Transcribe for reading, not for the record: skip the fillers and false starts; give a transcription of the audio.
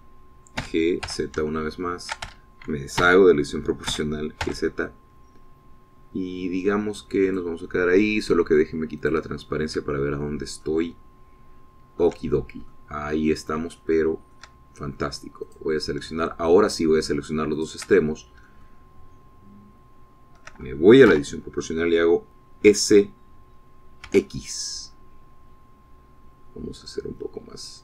GZ una vez más, me deshago de la división proporcional GZ y digamos que nos vamos a quedar ahí, solo que déjenme quitar la transparencia para ver a dónde estoy. Okidoki, ahí estamos, pero fantástico. Voy a seleccionar, ahora sí voy a seleccionar los dos extremos, me voy a la división proporcional y hago SX. Vamos a hacer un poco más